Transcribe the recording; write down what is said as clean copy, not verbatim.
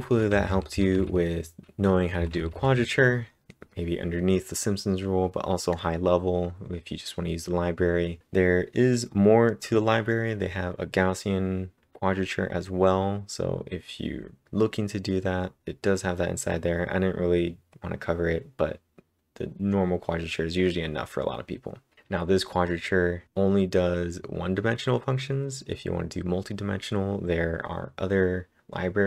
hopefully that helped you with knowing how to do a quadrature, maybe underneath the Simpsons rule, but also high level if you just want to use the library. There is more to the library. They have a Gaussian quadrature as well, so if you're looking to do that, it does have that inside there. I didn't really want to cover it, but the normal quadrature is usually enough for a lot of people. Now this quadrature only does one-dimensional functions. If you want to do multi-dimensional, there are other libraries